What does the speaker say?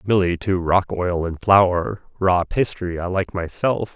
ability to rock oil and flour raw pastry I like myself.